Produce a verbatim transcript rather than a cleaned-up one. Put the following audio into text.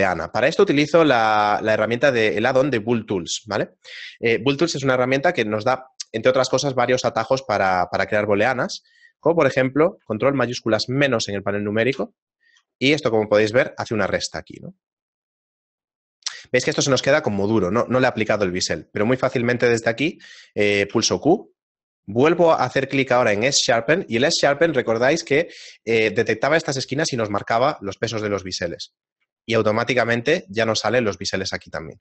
Ana. Para esto utilizo la, la herramienta de el add-on de Bull Tools, ¿vale? Eh, Bull Tools es una herramienta que nos da, entre otras cosas, varios atajos para, para crear booleanas, como por ejemplo, control mayúsculas menos en el panel numérico, y esto, como podéis ver, hace una resta aquí, ¿no? Veis que esto se nos queda como duro, no, no le he aplicado el bisel, pero muy fácilmente desde aquí eh, pulso Q, vuelvo a hacer clic ahora en S-Sharpen, y el S-Sharpen, recordáis que eh, detectaba estas esquinas y nos marcaba los pesos de los biseles. Y automáticamente ya nos salen los biseles aquí también.